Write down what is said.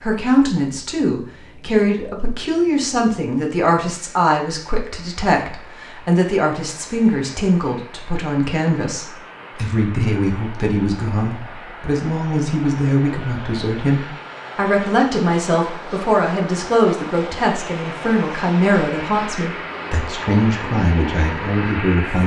Her countenance, too, carried a peculiar something that the artist's eye was quick to detect, and that the artist's fingers tingled to put on canvas. Every day we hoped that he was gone, but as long as he was there we could not desert him. I recollected myself before I had disclosed the grotesque and infernal chimera that haunts me. That strange cry which I had already heard upon